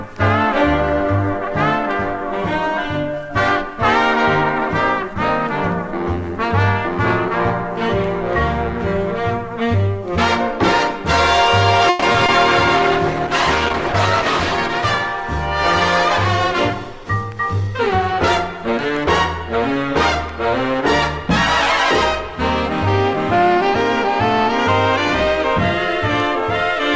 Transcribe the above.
(no speech)